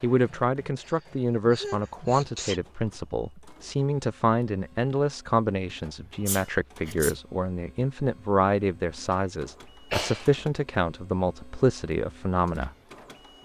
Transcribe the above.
He would have tried to construct the universe on a quantitative principle, seeming to find in endless combinations of geometric figures or in the infinite variety of their sizes a sufficient account of the multiplicity of phenomena.